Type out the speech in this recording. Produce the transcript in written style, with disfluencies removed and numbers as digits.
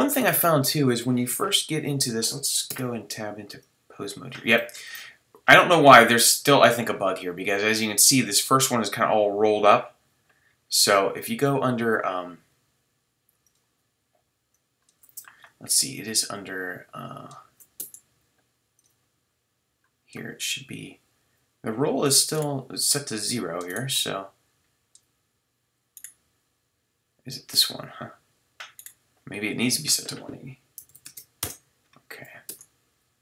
One thing I found too is when you first get into this, let's go and tab into pose mode here. Yep. I don't know why, there's still, I think, a bug here, because as you can see, this first one is kind of all rolled up. So if you go under, let's see, it is under, here it should be, the roll is still set to 0 here, so, is it this one, huh? Maybe it needs to be set to 180. Okay.